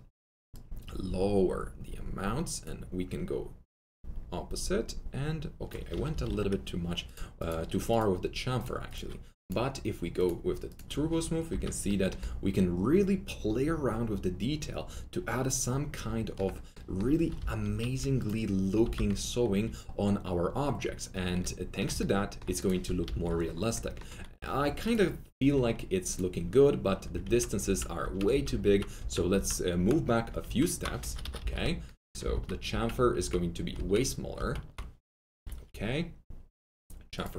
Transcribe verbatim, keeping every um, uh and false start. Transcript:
lower the amounts, and we can go opposite. And okay, I went a little bit too much, uh, too far with the chamfer actually. But if we go with the turbo smooth, we can see that we can really play around with the detail to add some kind of really amazingly looking sewing on our objects. And thanks to that, it's going to look more realistic. I kind of feel like it's looking good, but the distances are way too big. So let's uh, move back a few steps. Okay, so the chamfer is going to be way smaller. Okay, chamfer